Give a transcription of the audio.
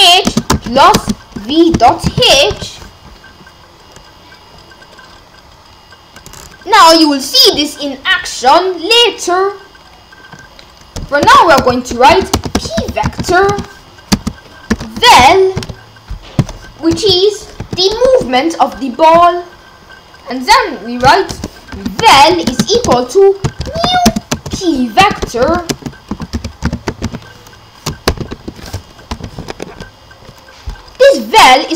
plus v dot h. Now you will see this in action later. For now we are going to write p vector vel, which is the movement of the ball, and then we write vel is equal to mu p vector this vel is